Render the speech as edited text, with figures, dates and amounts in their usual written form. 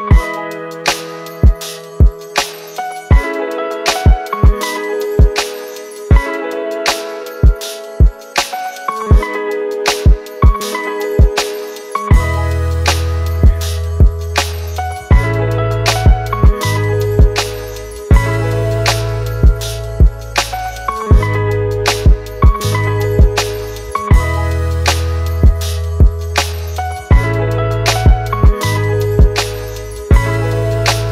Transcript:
(no speech)